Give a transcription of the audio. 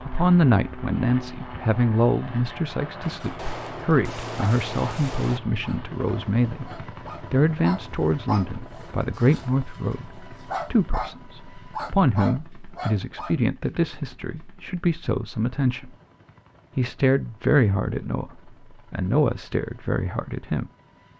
Upon the night when Nancy, having lulled Mr. Sikes to sleep, hurried on her self-imposed mission to Rose Maylie, there advanced towards London, by the Great North Road, 2 persons, upon whom it is expedient that this history should bestow some attention. He stared very hard at Noah, and Noah stared very hard at him.